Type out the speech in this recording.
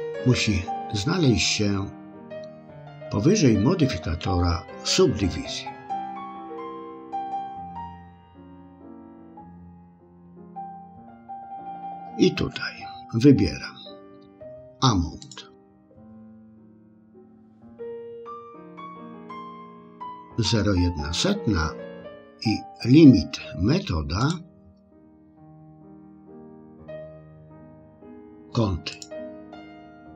musi znaleźć się powyżej modyfikatora subdywizji. I tutaj wybieram Amount. (0,01) i limit metoda kąty.